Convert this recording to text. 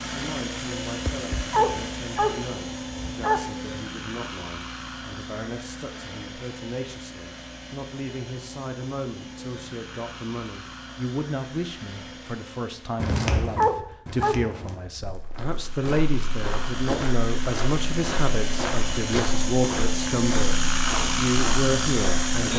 To my fellow countrymen came to know Jackson that he did not lie, and the Baroness stuck to him pertinaciously, not leaving his side a moment till she had got the money. You would not wish me, for the first time in my life, to fear for myself. Perhaps the ladies there did not know as much of his habits as did Mrs. Walker at Scumberg. You were here, I